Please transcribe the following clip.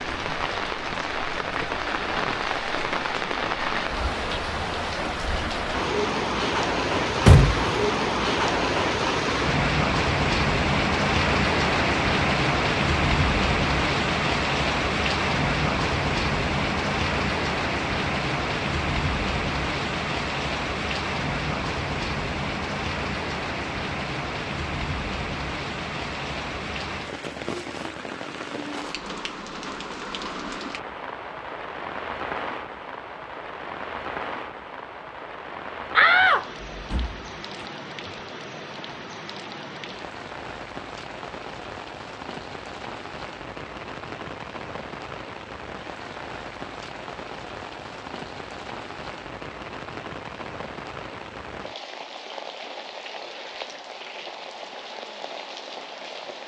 (no speech)